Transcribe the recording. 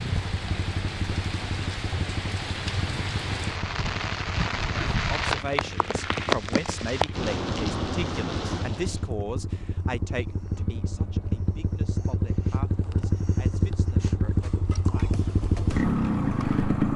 Observations from whence may be collected these particulars, and this cause I take to be such a bigness of their particles as fits them for a